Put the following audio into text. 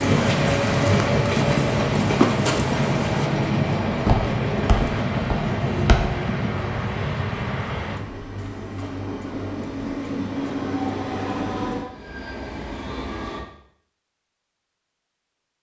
(no speech)